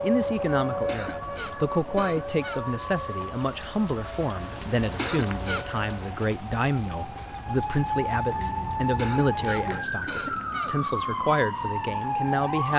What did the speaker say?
In this economical era, the kokwai takes of necessity a much humbler form than it assumed in the time of the great daimyo, the princely abbots, and of the military aristocracy. Utensils required for the game can now be had